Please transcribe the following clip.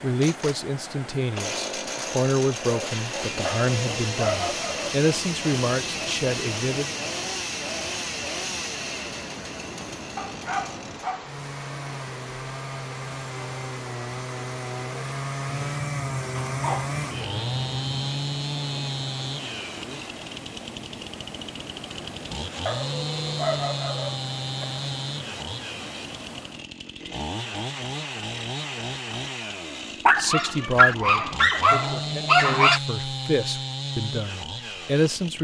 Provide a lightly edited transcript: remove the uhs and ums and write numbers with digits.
Relief was instantaneous. The corner was broken, but the harm had been done. Innocent's remarks shed a vivid .60 Broadway, which was headquarters for FISC, been done. Innocent's